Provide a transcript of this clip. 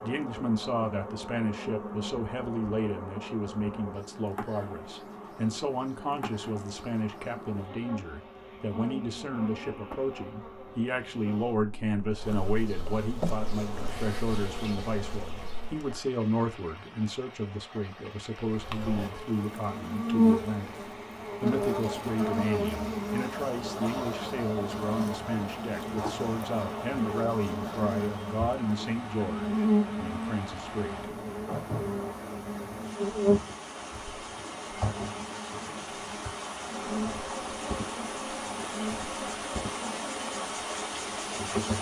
The Englishmen saw that the Spanish ship was so heavily laden that she was making but slow progress, and so unconscious was the Spanish captain of danger that when he discerned the ship approaching, he actually lowered canvas and awaited what he thought might be fresh orders from the Viceroy. He would sail northward in search of the strait that was supposed to lead through the continent to the Atlantic, the mythical Strait of Anian. In a trice, the English sailors were on the Spanish deck with swords out and the rallying cry of God and St. George in Francis Drake.